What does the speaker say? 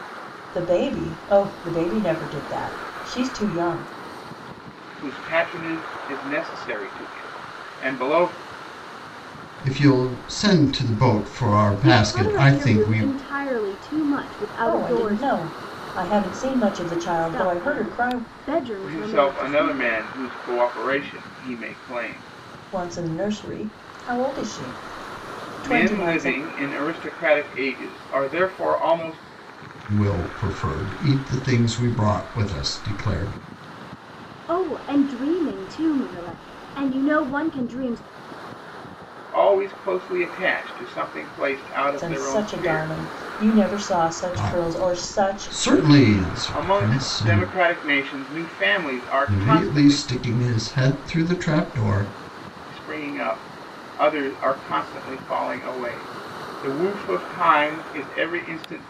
The baby? Oh, the baby never did that. She's too young. Whose patronage is necessary to him. And below... If you'll send to the boat for our basket, I think we... entirely too much without a door. I didn't know. I haven't seen much of the child, though I heard her cry. Bedrooms himself another man whose cooperation he may claim. Once in the nursery. How old is she? 20 Men living in aristocratic ages are therefore almost... Will preferred. Eat the things we brought with us, declared. Oh, and dreaming too, Marilla. And you know one can dream... Always closely attached to something placed out of their own such a darling. You never saw such curls or such... Certainly, among democratic nations, new families are immediately sticking his head through the trapdoor. Springing up. Others are constantly falling away. The woof of time is every instant